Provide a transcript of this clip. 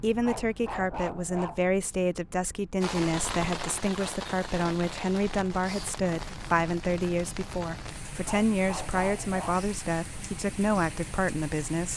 Even the turkey carpet was in the very stage of dusky dinginess that had distinguished the carpet on which Henry Dunbar had stood 35 years before. For 10 years prior to my father's death, he took no active part in the business.